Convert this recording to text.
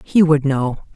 He would know.